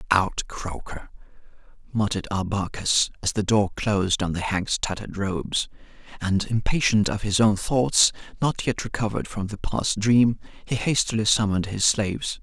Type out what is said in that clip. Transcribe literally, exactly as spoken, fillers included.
"Out, Croaker," muttered Arbarchus as the door closed on the hag's tattered robes, and, impatient of his own thoughts, not yet recovered from the past dream, he hastily summoned his slaves.